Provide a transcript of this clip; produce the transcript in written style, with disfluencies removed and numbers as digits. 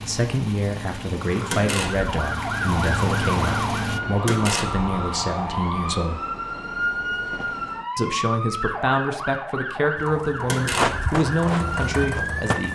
Second year after the great fight with Red Dog and the death of the K-1, Mowgli must have been nearly 17 years old. Of showing his profound respect for the character of the woman who was known in the country as the